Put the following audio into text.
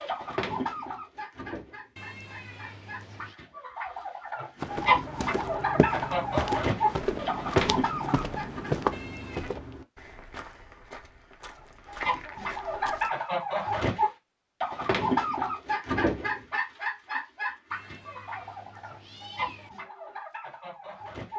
(no speech)